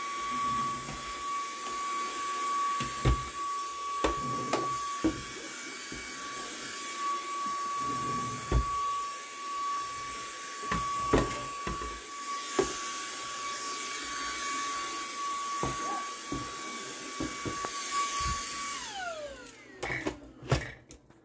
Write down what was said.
(no speech)